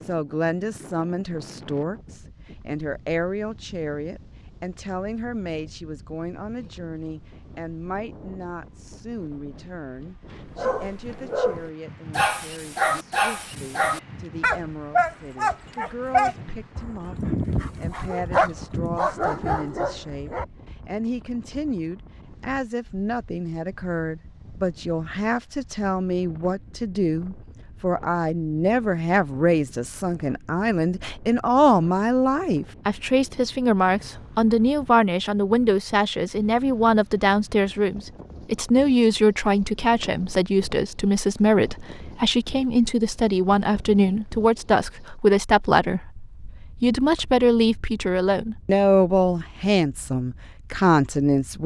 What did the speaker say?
So Glenda summoned her storks and her aerial chariot, and telling her maid she was going on a journey and might not soon return, she entered the chariot and was carried swiftly to the Emerald City. The girls picked him up and patted his straw stuffing into shape, and he continued as if nothing had occurred. But you'll have to tell me what to do, for I never have raised a sunken island in all my life. I've traced his finger marks on the new varnish on the window sashes in every one of the downstairs rooms. It's no use your trying to catch him, said Eustace to Mrs. Merritt, as she came into the study one afternoon towards dusk with a stepladder. You'd much better leave Peter alone. Noble, handsome countenance